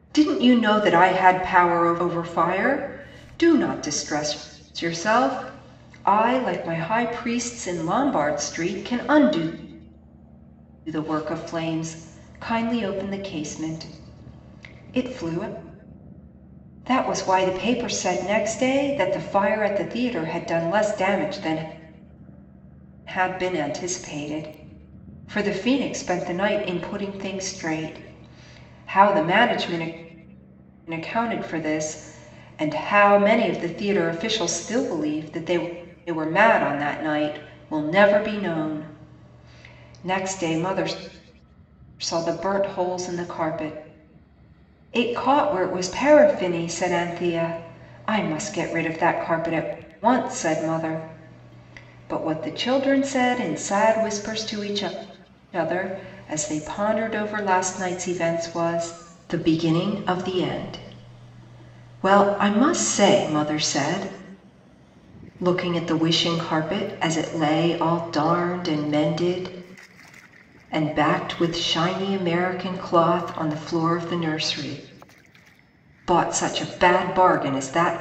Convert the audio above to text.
Didn't you know that I had power over fire? Do not distress yourself. I, like my high priests in Lombard Street, can undo the work of flames. Kindly open the casement. It flew. That was why the paper said next day that the fire at the theater had done less damage than had been anticipated. For the Phoenix spent the night in putting things straight. How the management accounted for this, and how many of the theater officials still believe that they were mad on that night, will never be known. Next day, Mother saw the burnt holes in the carpet. It caught where it was paraffin-y, said Anthea. I must get rid of that carpet at once, said Mother. But what the children said in sad whispers to each other as they pondered over last night's events was the beginning of the end. Well, I must say, Mother said, looking at the wishing carpet as it lay all darned and mended and backed with shiny American cloth on the floor of the nursery. Bought such a bad bargain as that